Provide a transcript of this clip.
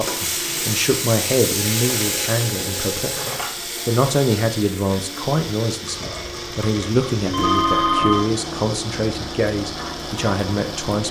and shook my head in mingled anger and perplexity. For not only had he advanced quite noiselessly, but he was looking at me with that curious, concentrated gaze which I had met twice